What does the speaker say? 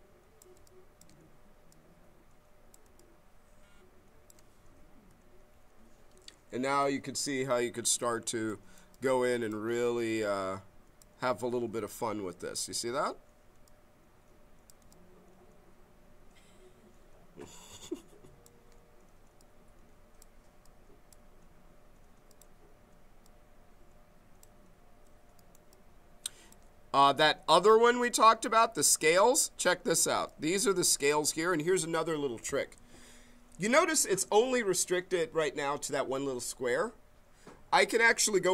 And now you can see how you could start to go in and really have a little bit of fun with this. You see that? That other one we talked about, the scales, check this out. These are the scales here, and here's another little trick. You notice it's only restricted right now to that one little square. I can actually go